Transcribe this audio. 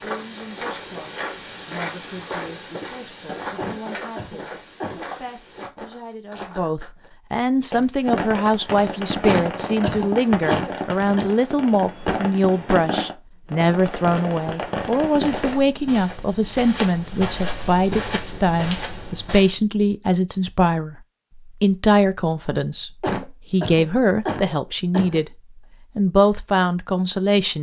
Presided over both, and something of her housewifely spirit seemed to linger around the little mop and the old brush, never thrown away. Or was it the waking up of a sentiment which had bided its time as patiently as its inspirer? Entire confidence. He gave her the help she needed, and both found consolation